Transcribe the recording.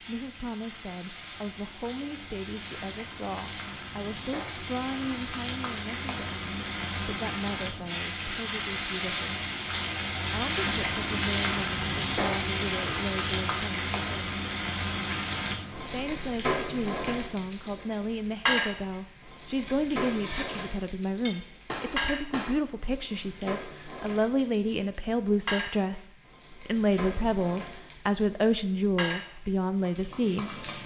Mrs. Thomas said, "I was the homeliest baby she ever saw. I was so scrawny and tiny and wasn't it? But that mother thought I was perfectly beautiful." Alma Pitts was a very nice and powerful little low-born princess. Diana said I should teach her to sing a song called Nellie and the Hazel Bell. She's going to give me a picture to put up in my room. It's a perfectly beautiful picture, she says, a lovely lady in a pale blue silk dress, inlaid with pebbles, as with ocean jewels; beyond lay the sea.